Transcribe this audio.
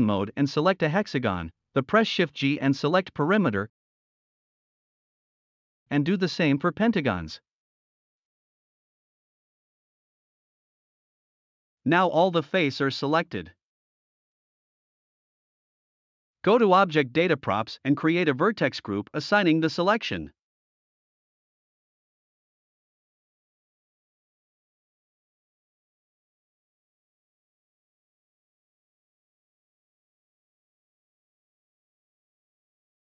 mode and select a hexagon, then press Shift-G and select perimeter, and do the same for pentagons. Now all the face are selected. Go to Object Data Props and create a vertex group assigning the selection.